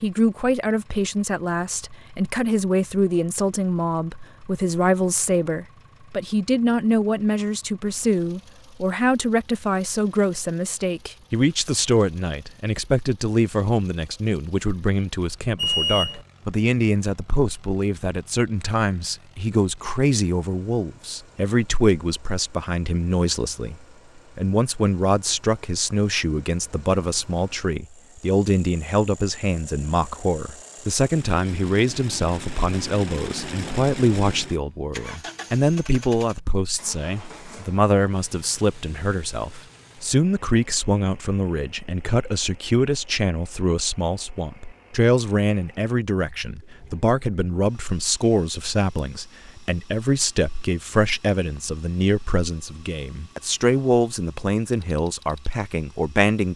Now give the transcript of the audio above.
He grew quite out of patience at last, and cut his way through the insulting mob with his rival's saber. But he did not know what measures to pursue, or how to rectify so gross a mistake. He reached the store at night, and expected to leave for home the next noon, which would bring him to his camp before dark. But the Indians at the post believe that at certain times, he goes crazy over wolves. Every twig was pressed behind him noiselessly, and once when Rod struck his snowshoe against the butt of a small tree, the old Indian held up his hands in mock horror. The second time, he raised himself upon his elbows and quietly watched the old warrior. And then the people at the post say, the mother must have slipped and hurt herself. Soon the creek swung out from the ridge and cut a circuitous channel through a small swamp. Trails ran in every direction. The bark had been rubbed from scores of saplings, and every step gave fresh evidence of the near presence of game. Stray wolves in the plains and hills are packing or banding